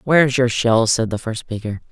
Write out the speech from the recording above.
"Where's your shell?" said the first speaker.